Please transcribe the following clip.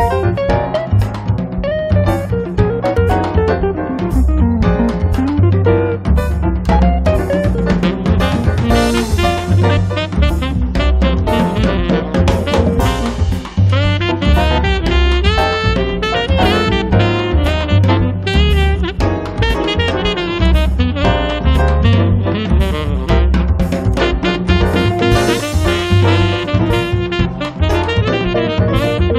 (no speech)